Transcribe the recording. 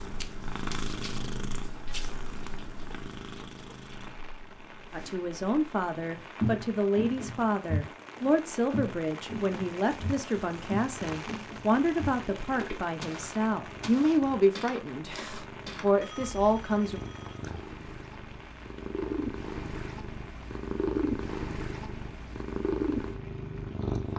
Not to his own father, but to the lady's father. Lord Silverbridge, when he left Mr. Boncassen, wandered about the park by himself. You may well be frightened, for if this all comes...